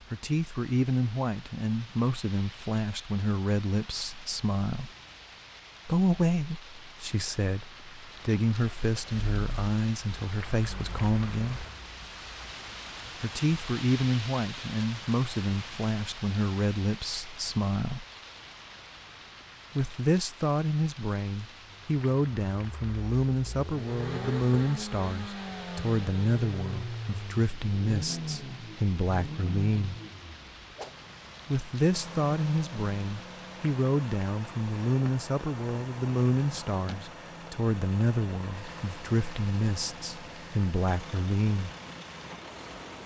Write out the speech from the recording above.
Her teeth were even and white, and most of them flashed when her red lips smiled. "Go away," she said, digging her fist into her eyes until her face was calm again. Her teeth were even and white, and most of them flashed when her red lips smiled. With this thought in his brain, he rode down from the luminous upper world of the moon and stars toward the nether world of drifting mists and black ravine. With this thought in his brain, he rode down from the luminous upper world of the moon and stars toward the nether world of drifting mists and black ravine.